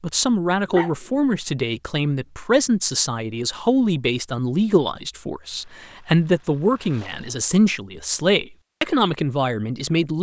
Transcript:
But some radical reformers today claim that present society is wholly based on legalized force, and that the working man is essentially a slave. The economic environment is made